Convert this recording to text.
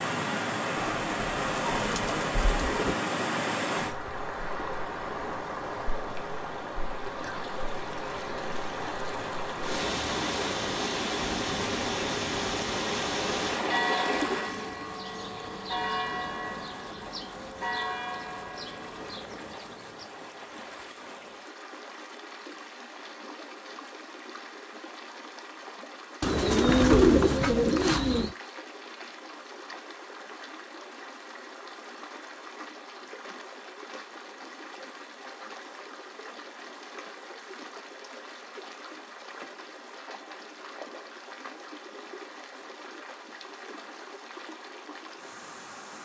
(no speech)